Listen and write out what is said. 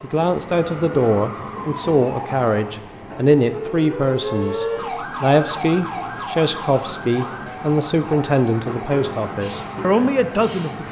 He glanced out of the door and saw a carriage, and in it 3 persons: Laevsky, Sheshkovsky, and the superintendent of the post office. "There are only a dozen of the